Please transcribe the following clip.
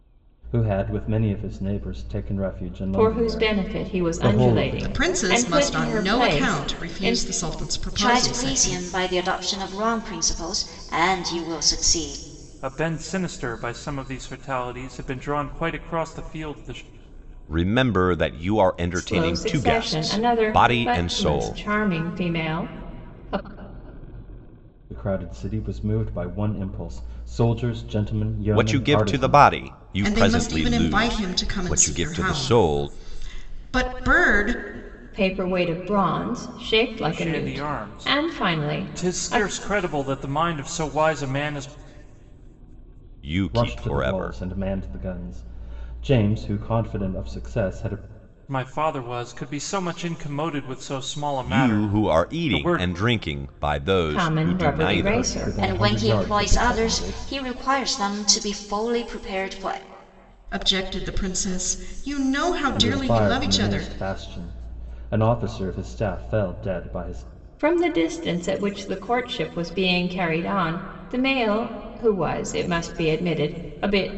who had with many of his neighbors taken refuge in London, for whose benefit he was undulating. The princess must on no account refuse the sultan's proposal. Try to please him by the adoption of wrong principles, and you will succeed. A bend sinister by some of these fatalities had been drawn quite across the field of the Remember that you are entertaining two guests, body and soul. Charming female. The crowded city was moved by one impulse. Soldiers, gentlemen, yeomen, what you give artisans. To the body, you and presently lose. Invite him to come what you give to the soul. But Bird... Paperweight of bronze, shaped like a newt. Arms. And finally... 'Tis scarce credible that the mind of so wise a man is... You keep forever. And manned the guns. James, who, confident of success, had my father could be so much incommoded with so small a matter. You who are eating and drinking by those who do neither. And when he employs others, he requires them to be fully prepared for it. Objected the princess. You know how dearly we love each other. Bastion. An officer of his staff fell dead by his... From the distance at which the courtship was being carried on, the male, who was, it must be admitted, a bit